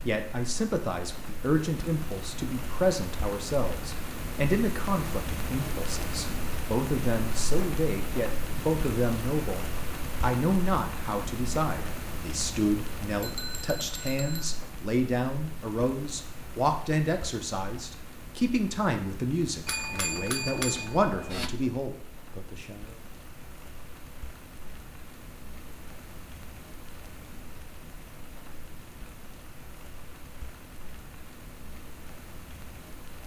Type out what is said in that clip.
Yet I sympathize with the urgent impulse to be present ourselves, and in the conflict of impulses, both of them so vague, yet both of them noble, I know not how to decide. They stood, knelt, touched hands, lay down, arose, walked and exercised, keeping time with the music in a way that was wonderful to behold. But the shadow.